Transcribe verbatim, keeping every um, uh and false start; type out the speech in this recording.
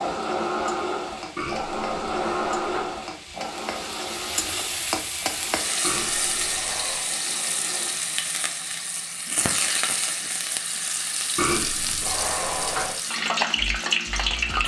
(no speech)